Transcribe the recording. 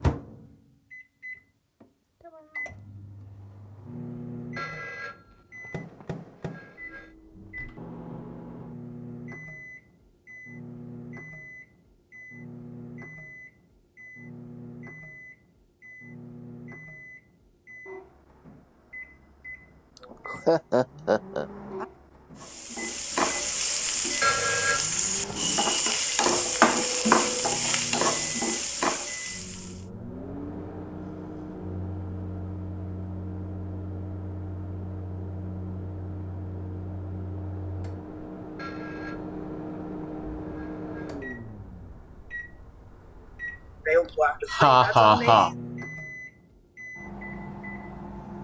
Tamam. Ha ha ha.